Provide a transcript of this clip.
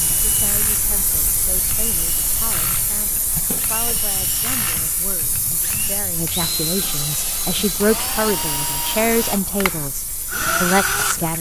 necessary utensils show trailers of polished fabric, followed by a jumble of words and despairing ejaculations as she groped hurriedly over chairs and tables, collect scattered